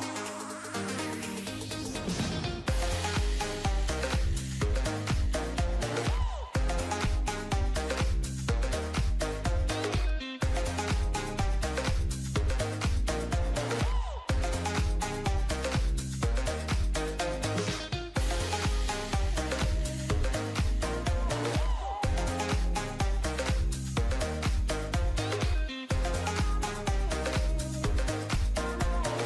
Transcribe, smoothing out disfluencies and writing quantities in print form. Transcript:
(no speech)